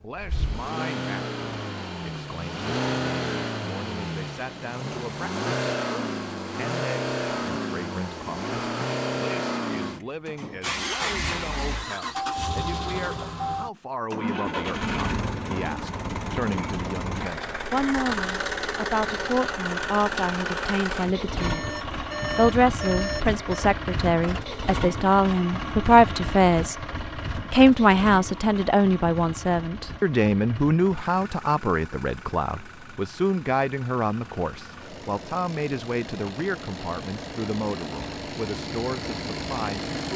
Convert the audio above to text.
Bless my heart, exclaimed Mrs. Morning as they sat down to a breakfast of fruit and eggs and fragrant coffee. This is living as well as in a hotel. And yet how far are we above the earth now? He asked, turning to the young inventor. 1 morning, about a fortnight after I had obtained my liberty, Lord Russell, Principal Secretary, as they style him, for private affairs, came to my house attended only by one servant. Mr. Damon, who knew how to operate the Red Cloud, was soon guiding her on the course, while Tom made his way to the rear compartment through the motor room, where the stores of supplies